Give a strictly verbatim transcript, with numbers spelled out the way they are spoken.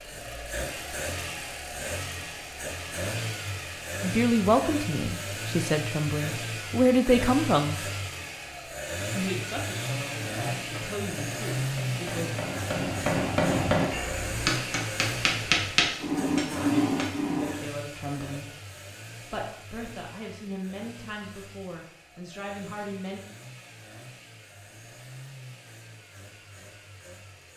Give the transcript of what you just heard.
"Dearly welcome to me," she said, trembling. "Where did they come from?" "But, Bertha, I have seen him many times before, and striving hard in many..."